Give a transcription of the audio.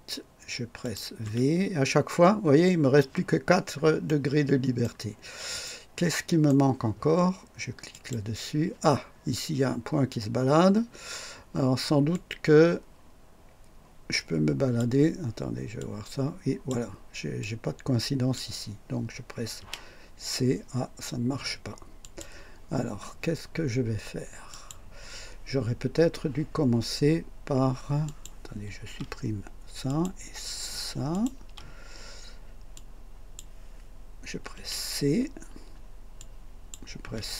je presse V, à chaque fois, vous voyez, il ne me reste plus que 4 degrés de liberté. Qu'est-ce qui me manque encore? Je clique là-dessus. Ah, ici il y a un point qui se balade. Alors sans doute que je peux me balader. Attendez, je vais voir ça. Et voilà, j'ai pas de coïncidence ici. Donc je presse C. Ah, ça ne marche pas. Alors, qu'est-ce que je vais faire? J'aurais peut-être dû commencer par... Attendez, je supprime ça et ça. Je presse C. Je presse